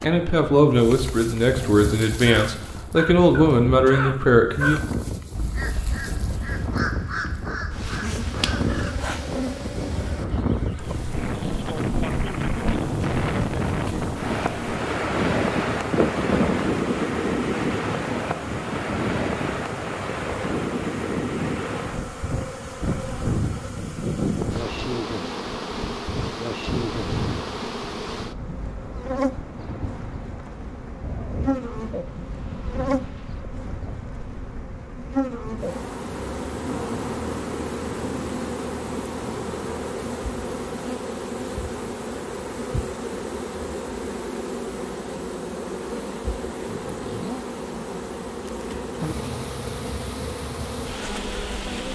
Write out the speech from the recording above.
Anna Pavlovna whispered the next words in advance, like an old woman muttering the prayer at communion.